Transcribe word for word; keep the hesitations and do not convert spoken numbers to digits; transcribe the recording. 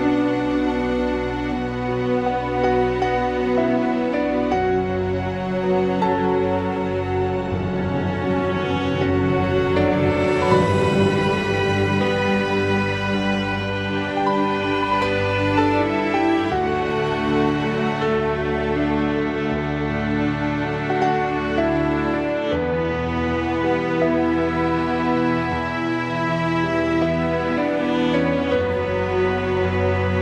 (no speech)